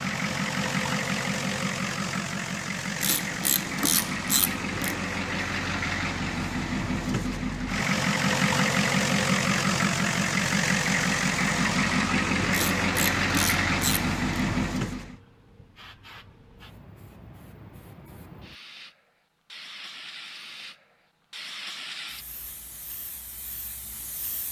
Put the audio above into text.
(no speech)